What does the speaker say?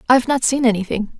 I've not seen anything.